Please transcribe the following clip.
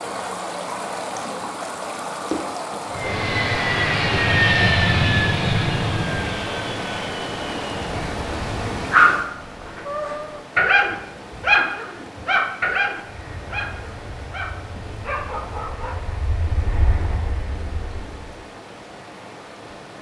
(no speech)